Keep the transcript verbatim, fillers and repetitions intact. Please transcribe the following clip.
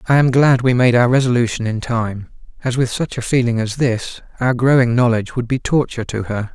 I am glad we made our resolution in time, as with such a feeling as this, our growing knowledge would be torture to her.